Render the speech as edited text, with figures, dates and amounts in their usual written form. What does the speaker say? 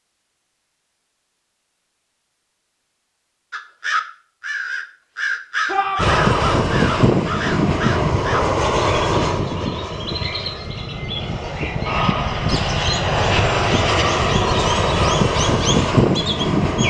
(no speech)